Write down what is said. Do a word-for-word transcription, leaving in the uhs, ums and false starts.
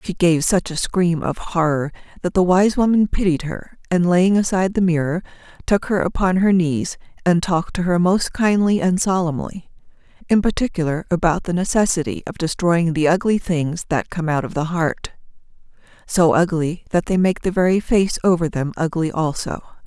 She gave such a scream of horror that the wise woman pitied her, and laying aside the mirror, took her upon her knees and talked to her most kindly and solemnly, in particular about the necessity of destroying the ugly things that come out of the heart, so ugly that they make the very face over them ugly also,